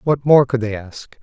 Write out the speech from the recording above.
What more could they ask?